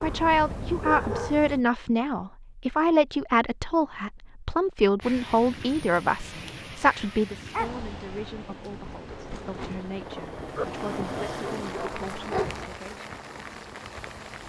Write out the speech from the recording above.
My child, you are absurd enough now. If I let you add a tall hat, Plumfield wouldn't hold either of us. Such would be the scorn and derision of all the holders of her nature, which was inflexible and proportionate to